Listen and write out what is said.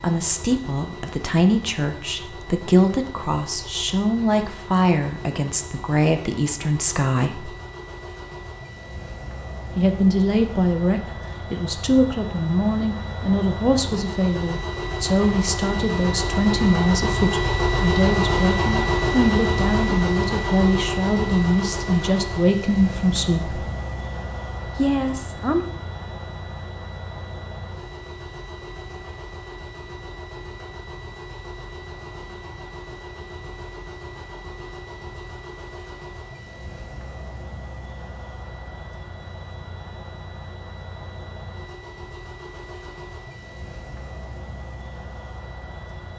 On the steeple of the tiny church, the gilded cross shone like fire against the gray of the eastern sky. He had been delayed by a wreck. It was 2 o'clock in the morning and not a horse was available, so he started those 20 miles afoot, and day was breaking when he looked down on the little valley shrouded in mist and just wakening from sleep. Yes,